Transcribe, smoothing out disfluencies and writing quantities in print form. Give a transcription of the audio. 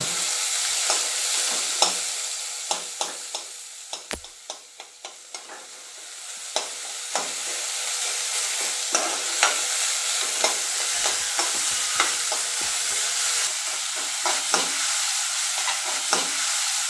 (no speech)